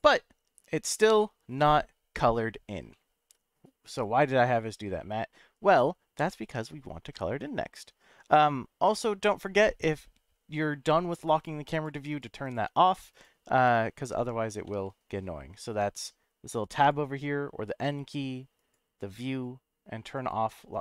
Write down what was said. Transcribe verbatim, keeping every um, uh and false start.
but it's still not colored in. So why did I have us do that, Matt? Well, that's because we want to color it in next. Um, also, don't forget, if you're done with locking the camera to view, to turn that off, because uh, otherwise it will get annoying. So that's this little tab over here, or the N key, the view, and turn off